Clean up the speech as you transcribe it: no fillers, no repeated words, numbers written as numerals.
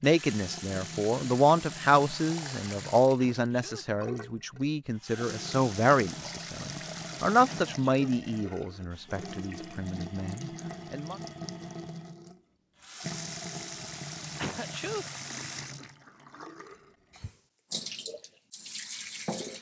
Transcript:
Nakedness, therefore, the want of houses, and of all these unnecessaries which we consider as so very necessary, are not such mighty evils in respect to these primitive men, and